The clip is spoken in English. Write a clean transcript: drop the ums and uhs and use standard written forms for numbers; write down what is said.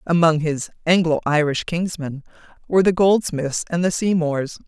Among his Anglo-Irish kinsmen were the Goldsmiths and the Seymours.